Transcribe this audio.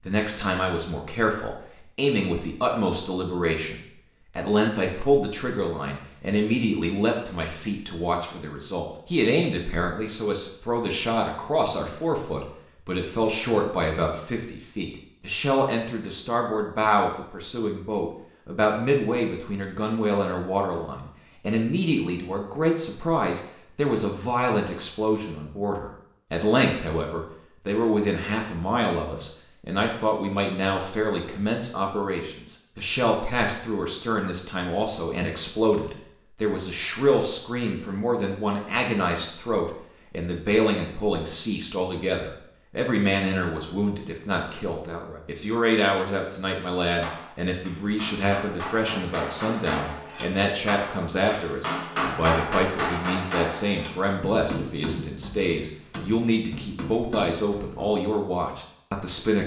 The next time I was more careful, aiming with the utmost deliberation. At length I pulled the trigger line, and immediately leapt to my feet to watch for the result. He had aimed, apparently, so as to throw the shot across our forefoot, but it fell short by about 50 feet. The shell entered the starboard bow of the pursuing boat, about midway between her gunwale and her waterline, and immediately, to our great surprise, there was a violent explosion on board her. At length, however, they were within half a mile of us, and I thought we might now fairly commence operations. The shell passed through her stern this time also, and exploded. There was a shrill scream from more than one agonized throat, and the bailing and pulling ceased altogether. Every man in her was wounded, if not killed outright. It's your 8 hours out tonight, my lad, and if the breeze should happen to freshen about sundown, and that chap comes after us, and by the piper he means that same, for I'm blessed if he isn't in stays, you'll need to keep both eyes open all your watch. Got the spinnaker